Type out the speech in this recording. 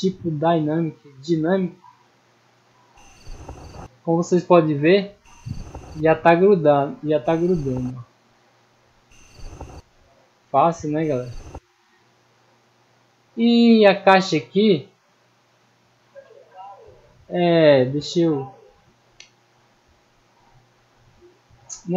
tipo dinâmico. Como vocês podem ver, já tá grudando. Fácil, né, galera? E a caixa aqui, deixa eu...